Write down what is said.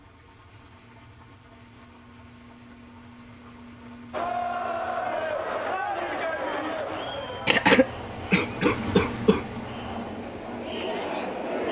(no speech)